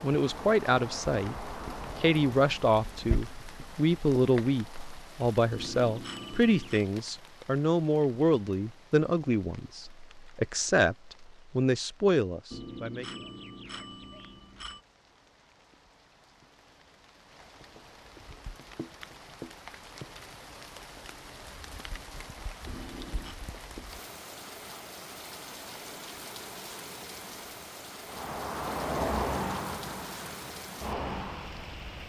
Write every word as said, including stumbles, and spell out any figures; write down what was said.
When it was quite out of sight, Katy rushed off to weep a little weep all by herself. Pretty things are no more worldly than ugly ones, except when they spoil us by making...